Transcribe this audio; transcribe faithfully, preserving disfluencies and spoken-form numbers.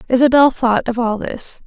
Isabelle thought of all this.